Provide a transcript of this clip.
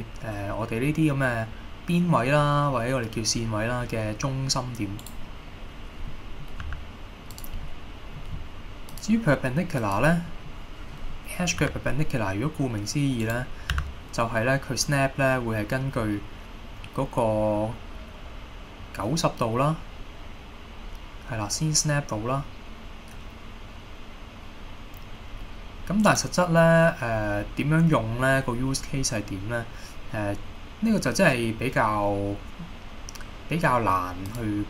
我哋呢啲咁嘅邊位啦，或者我哋叫線位啦嘅中心點。至於 perpendicular 咧 ，hash 嘅 perpendicular 如果顧名思義咧，就係咧佢 snap 咧會係根據嗰個90度啦，係啦，先 snap 到啦。咁但係實質咧，點樣用咧？個 use case 係點咧？呢個就真係比較難去